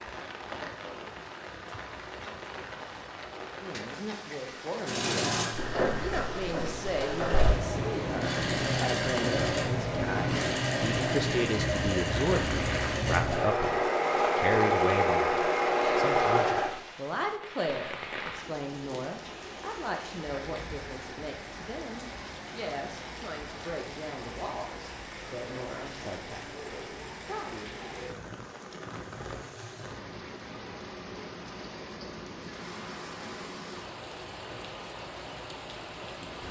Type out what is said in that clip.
Isn't that really foreign to you? You don't mean to say you have a sweetheart, cried Brenda, in surprise. The interested is to be absorbed in, wrapped up in, carried away by some object. Well, I declare, exclaimed Nora. I'd like to know what difference it makes to them. Yes, trying to break down the walls, said Nora sarcastically. Come.